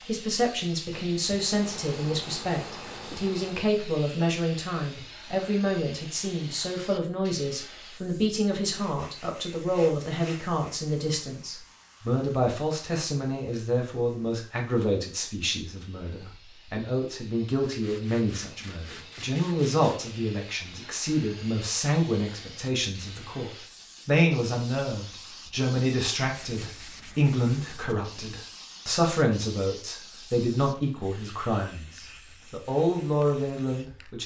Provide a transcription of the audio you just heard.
His perceptions became so sensitive in this respect that he was incapable of measuring time. Every moment had seemed so full of noises, from the beating of his heart up to the roll of the heavy carts in the distance. Murder by false testimony is therefore the most aggravated species of murder, and Oates had been guilty of many such murders. The general result of the elections exceeded the most sanguine expectations of the court. Spain was unnerved, Germany distracted, England corrupted. The sufferings of Oates, they did not equal his crimes. The old law of England, which